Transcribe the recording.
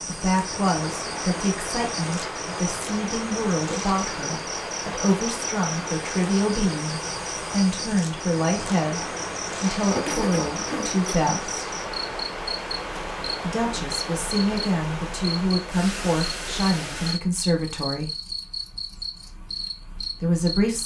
The fact was that the excitement of the seething world about her had overstrung her trivial being and turned her light head until it whirled too fast. The Duchess was seeing again the two who had come forth shining from the conservatory. There was a brief